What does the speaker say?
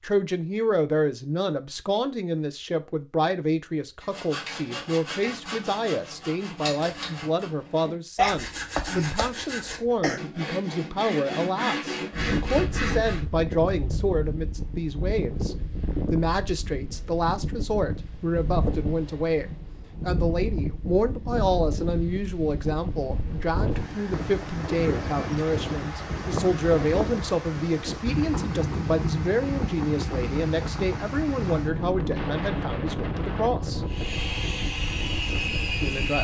Trojan hero, there is none, absconding in this ship with bride of Atreus' cuckold chief, nor praised Medea, stained by life and blood of her father's son. With passion scorned, he comes with power, alas! and courts his end by drawing sword amidst these waves. The magistrates, the last resort, were rebuffed and went away, and the lady, mourned by all as an unusual example, dragged through the 50th day without nourishment. The soldier availed himself of the expedient suggested by this very ingenious lady, and next day everyone wondered how a dead man had found his way to the cross.